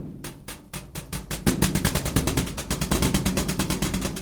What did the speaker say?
(no speech)